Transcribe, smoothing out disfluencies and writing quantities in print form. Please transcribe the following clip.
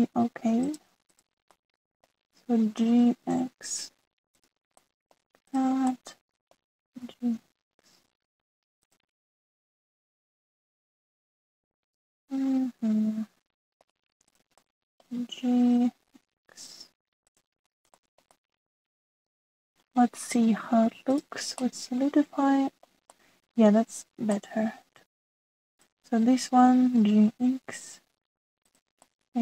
Okay. So gx cat gx gx. Let's see how it looks with solidify. Yeah, that's better. So this one gx